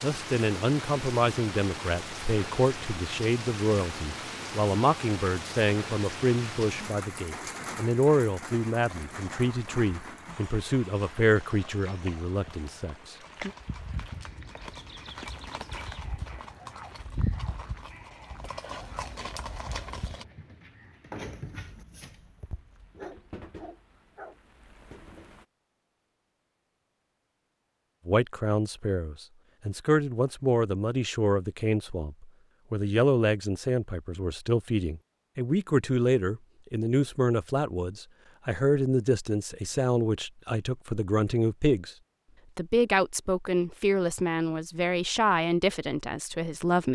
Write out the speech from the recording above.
Just and an uncompromising Democrat paid court to the shades of royalty, while a mockingbird sang from a fringe bush by the gate, and an oriole flew madly from tree to tree in pursuit of a fair creature of the reluctant sex. White-crowned sparrows, and skirted once more the muddy shore of the cane swamp, where the yellowlegs and sandpipers were still feeding. A week or two later, in the New Smyrna flatwoods, I heard in the distance a sound which I took for the grunting of pigs. The big, outspoken, fearless man was very shy and diffident as to his love